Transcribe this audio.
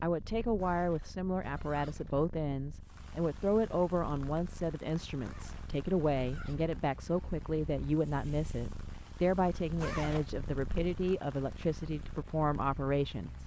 I would take a wire with similar apparatus at both ends and would throw it over on one set of instruments, take it away, and get it back so quickly that you would not miss it, thereby taking advantage of the rapidity of electricity to perform operations.